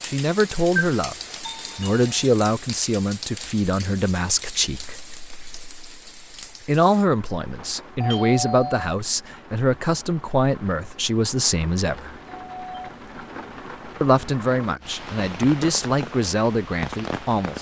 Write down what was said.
She never told her love, nor did she allow concealment to feed on her damask cheek. In all her employments, in her ways about the house, and her accustomed quiet mirth, she was the same as ever. I loved him very much, and I do dislike Griselda Grantly almost